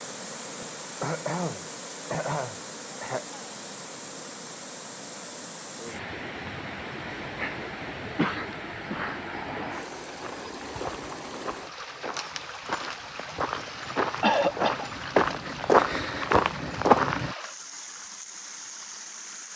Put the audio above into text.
(no speech)